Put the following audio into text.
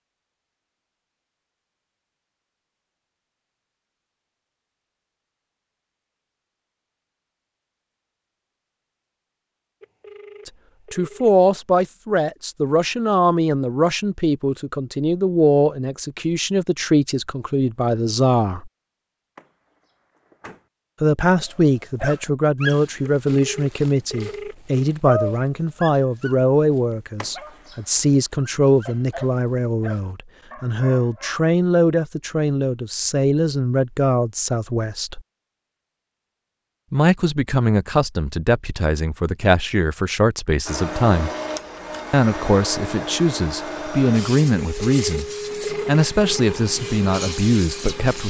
To force by threats the Russian army and the Russian people to continue the war in execution of the treaties concluded by the Tsar. For the past week, the Petrograd Military Revolutionary Committee, aided by the rank and file of the railway workers, had seized control of the Nikolai Railroad and hurled trainload after trainload of sailors and Red Guards southwest. Mike was becoming accustomed to deputizing for the cashier for short spaces of time. And of course, if it chooses, be in agreement with reason, and especially if this be not abused but kept